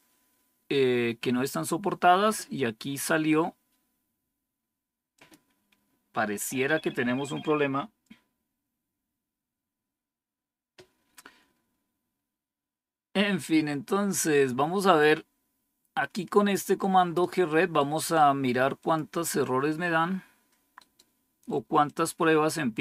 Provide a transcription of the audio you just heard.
que no están soportadas, y aquí salió. Pareciera que tenemos un problema. En fin, entonces vamos a ver aquí con este comando grep, vamos a mirar cuántos errores me dan o cuántas pruebas empiezan.